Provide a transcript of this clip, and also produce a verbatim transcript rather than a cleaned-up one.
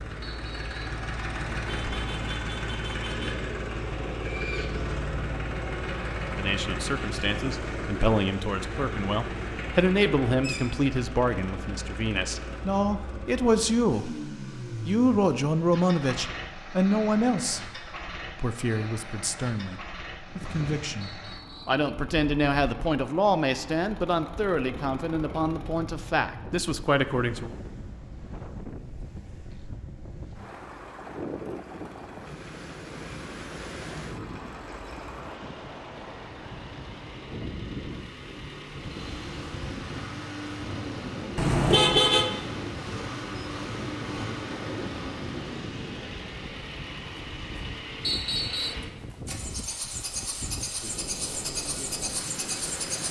Combination of circumstances impelling him towards Clerkenwell had enabled him to complete his bargain with Mister Venus. No, it was you. You, Rodion Romanovich, and no one else, Porphyry whispered sternly, with conviction. I don't pretend to know how the point of law may stand, but I'm thoroughly confident upon the point of fact. This was quite according to...